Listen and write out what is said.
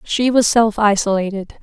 She was self-isolated.